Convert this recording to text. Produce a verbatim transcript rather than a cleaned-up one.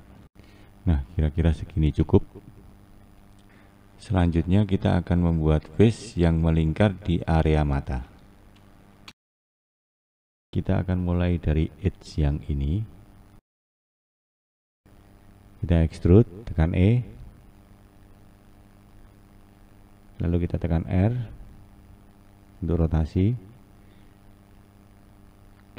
Nah, kira-kira segini cukup. Selanjutnya kita akan membuat face yang melingkar di area mata. Kita akan mulai dari edge yang ini. Kita extrude, tekan E. Lalu kita tekan R untuk rotasi.